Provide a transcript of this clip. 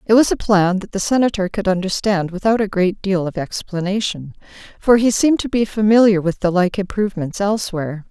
It was a plan that the senator could understand without a great deal of explanation, for he seemed to be familiar with the like improvements elsewhere.